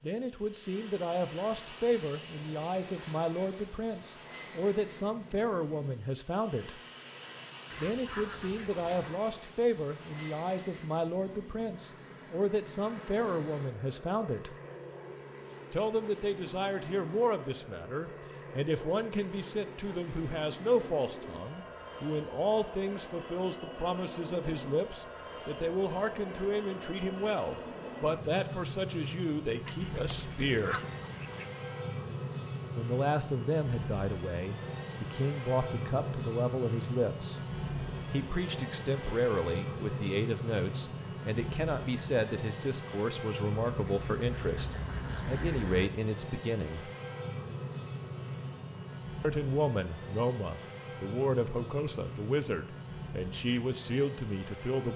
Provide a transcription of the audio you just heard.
Then it would seem that I have lost favour in the eyes of my lord the Prince, or that some fairer woman has found it. Then it would seem that I have lost favour in the eyes of my lord the Prince, or that some fairer woman has found it. Tell them that they desire to hear more of this matter, and if one can be sent to them who has no false tongue, who in all things fulfills the promises of his lips, that they will hearken to him and treat him well, but that for such as you they keep a spear." When the last of them had died away, the king brought the cup to the level of his lips. He preached extemporarily, with the aid of notes, and it cannot be said that his discourse was remarkable for interest, at any rate in its beginning. "Certain woman, Noma, the ward of Hokosa the wizard, and she was sealed to me to fill the